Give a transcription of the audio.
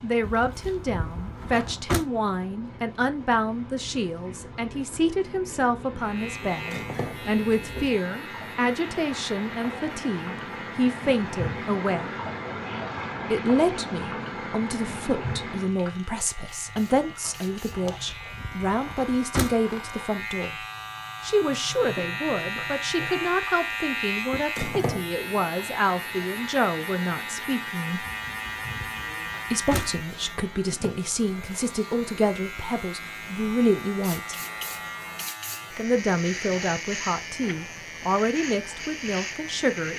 They rubbed him down, fetched him wine, and unbound the shields, and he seated himself upon his bed, and with fear, agitation, and fatigue, he fainted away. It led me onto the foot of the northern precipice, and thence over the bridge, round by the eastern gable to the front door. She was sure they would, but she could not help thinking what a pity it was Alfie and Joe were not speaking. Its bottom, which could be distinctly seen, consisted altogether of pebbles brilliantly white. And the dummy filled up with hot tea, already mixed with milk and sugar